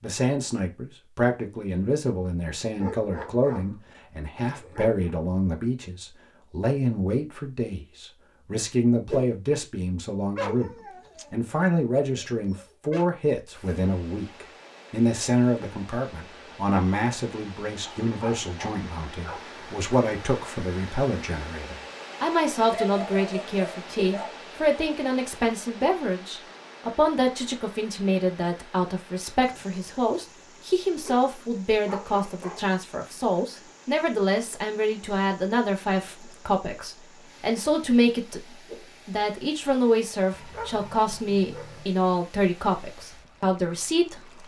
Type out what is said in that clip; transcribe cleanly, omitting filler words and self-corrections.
The sand snipers, practically invisible in their sand-colored clothing and half buried along the beaches, lay in wait for days, risking the play of disc beams along the route, and finally registering 4 hits within a week. In the center of the compartment, on a massively braced universal joint mounting, was what I took for the repeller generator. I myself do not greatly care for tea, for I think it an expensive beverage. Upon that, Chichikov intimated that, out of respect for his host, he himself would bear the cost of the transfer of souls. Nevertheless, I am ready to add another 5 kopecks, and so to make it that each runaway serf shall cost me in all 30 kopecks. Out the receipt,